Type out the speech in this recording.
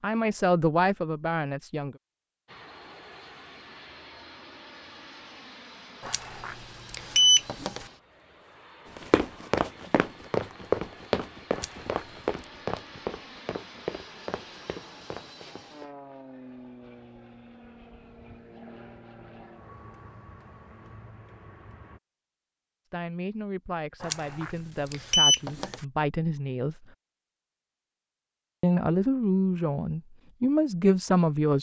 I myself the wife of a baronet's younger. Stein made no reply except by beating the devil's statue and biting his nails. A little rouge on. You must give some of yours